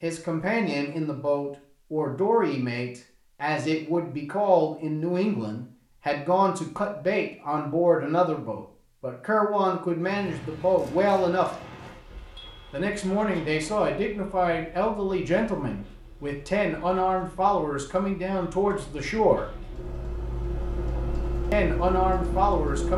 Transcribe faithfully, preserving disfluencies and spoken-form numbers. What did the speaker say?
his companion in the boat, or dory mate, as it would be called in New England, had gone to cut bait on board another boat, but Kirwan could manage the boat well enough. The next morning they saw a dignified elderly gentleman with ten unarmed followers coming down towards the shore. Ten unarmed followers coming